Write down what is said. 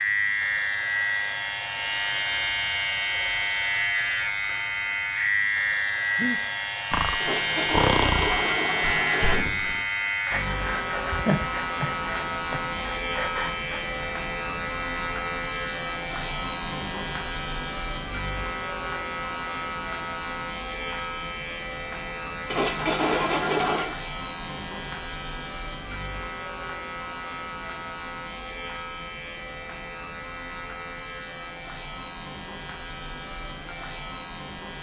(no speech)